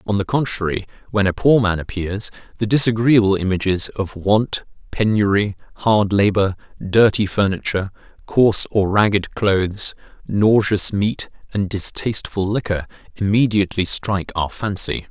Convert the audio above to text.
On the contrary, when a poor man appears, the disagreeable images of want, penury, hard labour, dirty furniture, coarse or ragged clothes, nauseous meat, and distasteful liquor immediately strike our fancy.